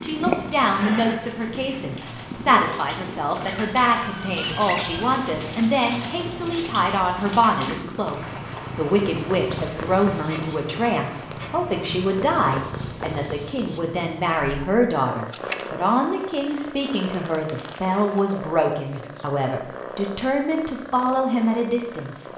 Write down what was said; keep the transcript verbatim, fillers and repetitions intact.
She looked down the notes of her cases, satisfied herself that her bag contained all she wanted, and then hastily tied on her bonnet and cloak. The wicked witch had thrown her into a trance, hoping she would die, and that the king would then marry her daughter. But on the king speaking to her, the spell was broken. However, determined to follow him at a distance,